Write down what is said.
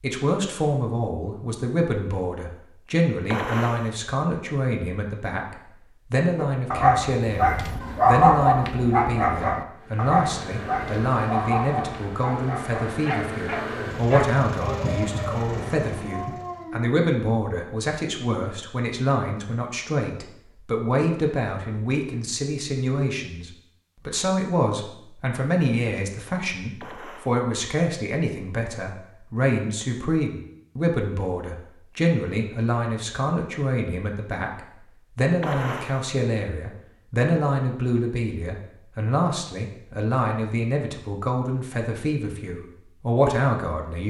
Its worst form of all was the ribbon border, generally a line of scarlet geranium at the back, then a line of calceolaria, then a line of blue lobelia, and lastly a line of the inevitable golden feather feverfew, or what our gardener used to call featherfew. And the ribbon border was at its worst when its lines were not straight, but waved about in weak and silly sinuations. But so it was, and for many years the fashion, for it was scarcely anything better, reigned supreme. Ribbon border, generally a line of scarlet geranium at the back, then a line of calceolaria, then a line of blue lobelia, and lastly a line of the inevitable golden feather feverfew, or what our gardener